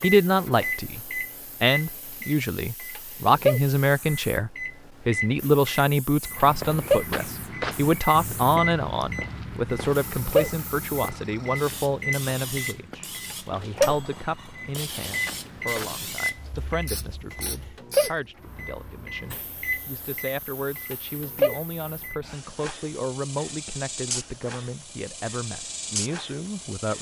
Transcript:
He did not like tea, and, usually, rocking his American chair, his neat little shiny boots crossed on the footrest, he would talk on and on, with a sort of complacent virtuosity wonderful in a man of his age, while he held the cup in his hand for a long time. The friend of Mr. Gould, charged with the delicate mission, used to say afterwards that she was the only honest person closely or remotely connected with the government he had ever met. Me assume, without